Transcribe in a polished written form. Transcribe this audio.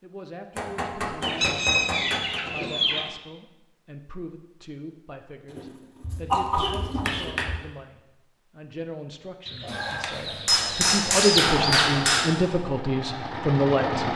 It was afterwards by that rascal and proved too, by figures, that he had possessed himself of the money on general instructions, he said, to keep other deficiencies and difficulties from the light.